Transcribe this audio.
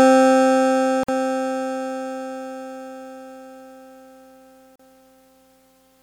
(no speech)